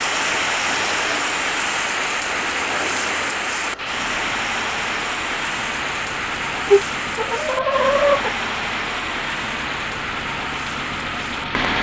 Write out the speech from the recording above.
(no speech)